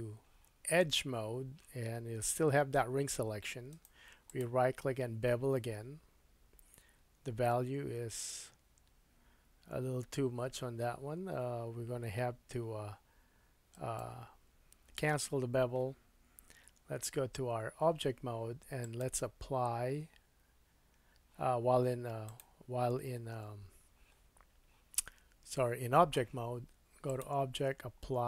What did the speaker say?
edge mode, and it'll still have that ring selection. We right click and bevel again. The value is a little too much on that one. We're going to have to cancel the bevel. Let's go to our object mode and let's apply in object mode. Go to object, apply.